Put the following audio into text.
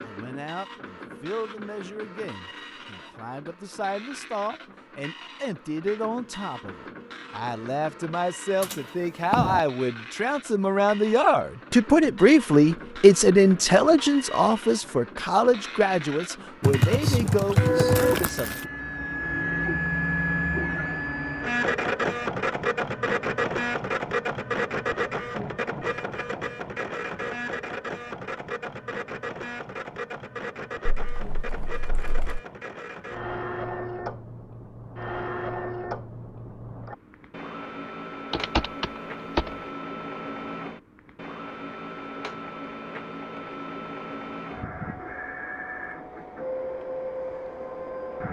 He went out and filled the measure again. He climbed up the side of the stall and emptied it on top of it. I laughed to myself to think how I would trounce him around the yard. To put it briefly, it's an intelligence office for college graduates where they may go for service of...